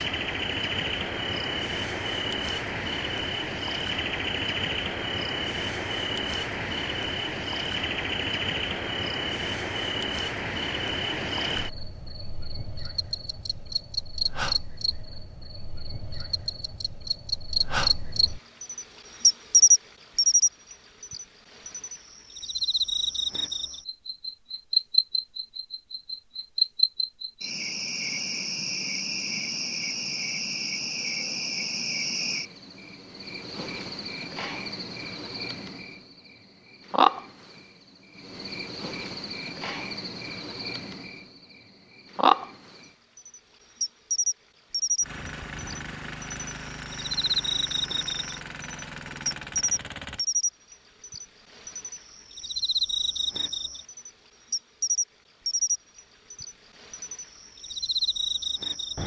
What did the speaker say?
(no speech)